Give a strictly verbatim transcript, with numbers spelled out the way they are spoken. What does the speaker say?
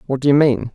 What do you mean?